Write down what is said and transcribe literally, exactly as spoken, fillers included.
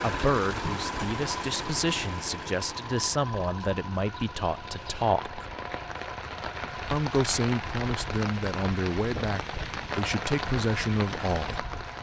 A bird whose thievish disposition suggested to someone that it might be taught to talk. Uncle Sam promised them that on their way back they should take possession of all.